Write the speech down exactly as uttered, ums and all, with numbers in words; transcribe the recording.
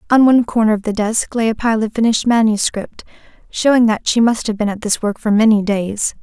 On one corner of the desk lay a pile of finished manuscript, showing that she must have been at this work for many days.